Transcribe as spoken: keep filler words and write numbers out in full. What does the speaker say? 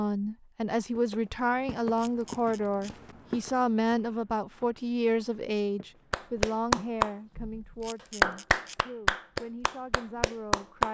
And as he was retiring along the corridor he saw a man of about forty years of age, with long hair, coming towards him, who, when he saw Genzaburô, cried